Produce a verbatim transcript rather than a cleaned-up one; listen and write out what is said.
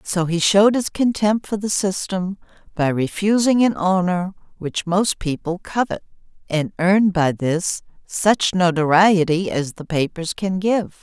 So he showed his contempt for the system by refusing an honor which most people covet, and earned by this such notoriety as the papers can give.